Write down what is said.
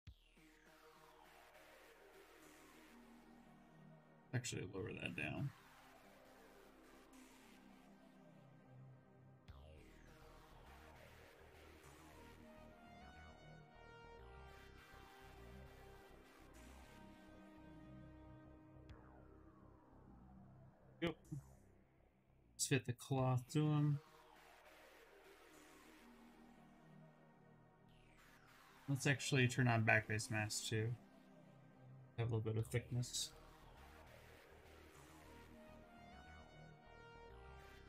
Actually, lower that down. Yep. Let's fit the cloth to him. Let's actually turn on back face mask too. Have a little bit of thickness.